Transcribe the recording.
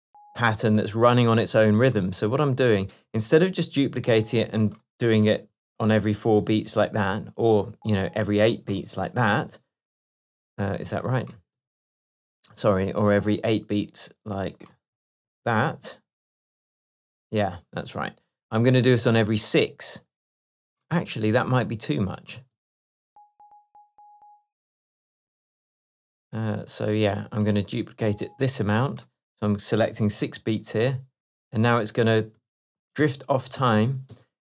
pattern that's running on its own rhythm. So what I'm doing, instead of just duplicating it and doing it on every 4 beats like that, or, you know, every 8 beats like that, is that right? Sorry, or every 8 beats like that. Yeah, that's right. I'm going to do this on every 6. Actually, that might be too much. So yeah, I'm going to duplicate it this amount. So I'm selecting 6 beats here, and now it's going to drift off time.